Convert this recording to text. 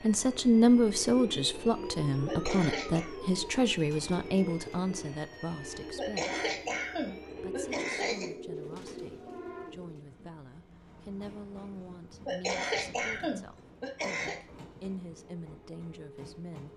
and such a number of soldiers flocked to him upon it that his treasury was not able to answer that vast expense. But such a spirit of generosity, joined with valor, can never long want means to support itself. In his imminent danger of his men,